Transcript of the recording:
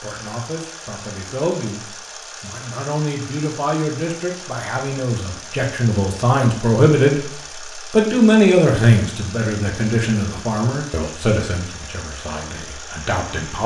important office, properly so, you might not only beautify your district by having those objectionable signs prohibited, but do many other things to better the condition of the farmers or citizens, whichever side they adopted policy.